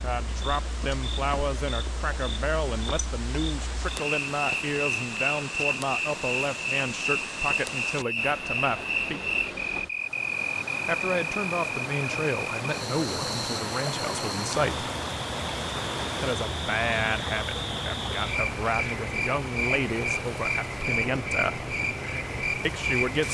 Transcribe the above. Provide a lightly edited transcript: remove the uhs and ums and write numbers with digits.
I drop them flowers in a Cracker Barrel and let the news trickle in my ears and down toward my upper left-hand shirt pocket until it got to my feet. After I had turned off the main trail, I met no one until the ranch house was in sight. That is a bad habit I've got of riding with young ladies over at Pimienta. Makes you would get